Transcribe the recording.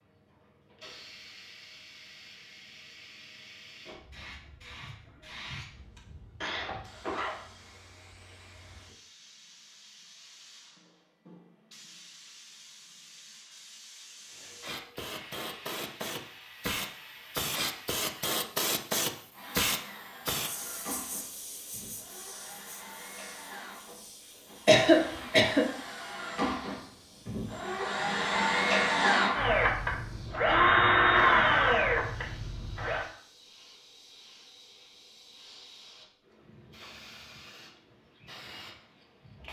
(no speech)